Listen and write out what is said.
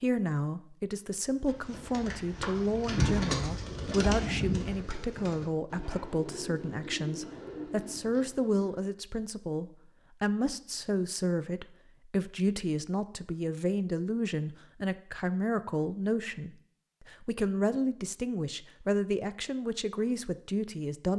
Here now, it is the simple conformity to law in general, without assuming any particular law applicable to certain actions, that serves the will as its principle, and must so serve it, if duty is not to be a vain delusion and a chimerical notion. We can readily distinguish whether the action which agrees with duty is done